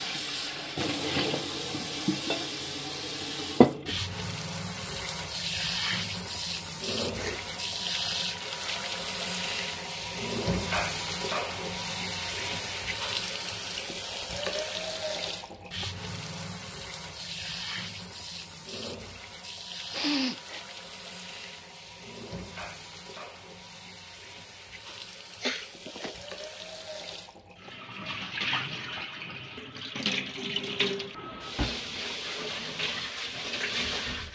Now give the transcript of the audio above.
(no speech)